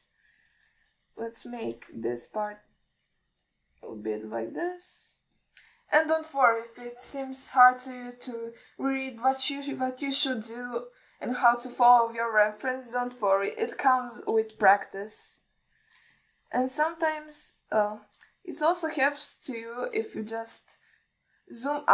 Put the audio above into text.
Let's make this part a bit like this. And don't worry if it seems hard to you to read what you should do and how to follow your reference. Don't worry, it comes with practice. And sometimes it also helps to you if you just zoom